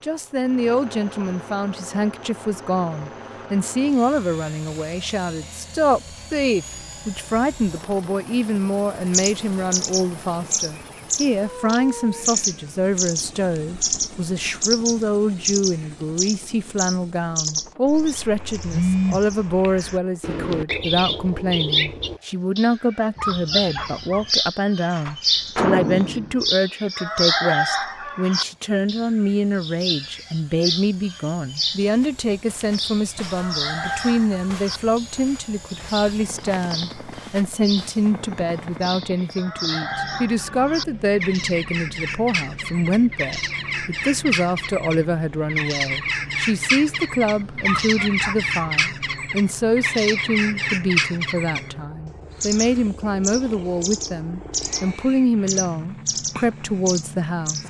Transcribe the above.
Just then the old gentleman found his handkerchief was gone, and seeing Oliver running away, shouted, "Stop, thief!" which frightened the poor boy even more and made him run all the faster. Here, frying some sausages over a stove, was a shriveled old Jew in a greasy flannel gown. All this wretchedness Oliver bore as well as he could, without complaining. She would not go back to her bed, but walked up and down, till I ventured to urge her to take rest, when she turned on me in a rage, and bade me be gone. The undertaker sent for Mr. Bumble, and between them they flogged him till he could hardly stand, and sent him to bed without anything to eat. He discovered that they had been taken into the poorhouse, and went there, but this was after Oliver had run away. She seized the club and threw it into the fire, and so saved him the beating for that time. They made him climb over the wall with them, and pulling him along, crept towards the house.